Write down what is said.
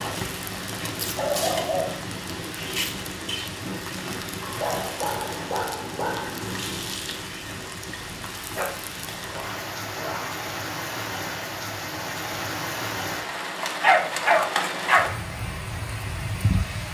(no speech)